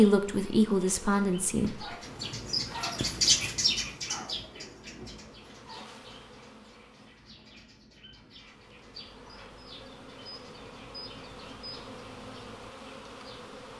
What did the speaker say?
He looked with equal despondency.